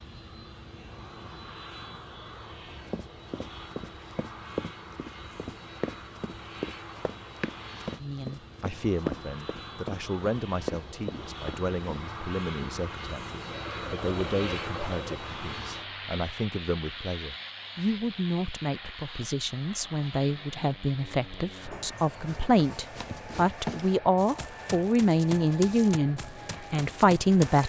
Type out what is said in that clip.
I fear, my friend, that I shall render myself tedious by dwelling on these preliminary circumstances, but they were days of comparative happiness, and I think of them with pleasure. You would not make propositions when they would have been effective of complaint, but we are for remaining in the Union, and fighting the battle